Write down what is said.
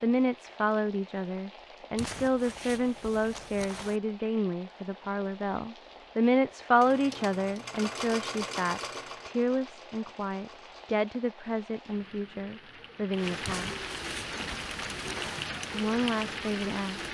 The minutes followed each other, and still the servant below stairs waited vainly for the parlor bell. The minutes followed each other, and still she sat, tearless and quiet, dead to the present and the future, living in the past. One last favor to ask.